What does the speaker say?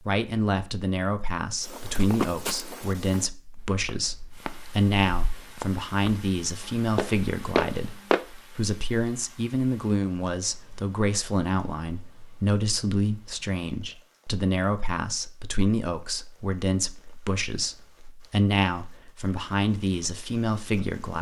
Right and left of the narrow pass between the oaks were dense bushes, and now, from behind these a female figure glided, whose appearance, even in the gloom, was, though graceful in outline, noticeably strange. To the narrow pass between the oaks were dense bushes, and now, from behind these a female figure glided.